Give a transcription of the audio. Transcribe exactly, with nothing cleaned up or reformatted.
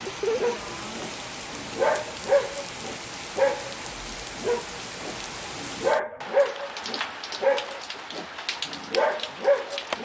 (no speech)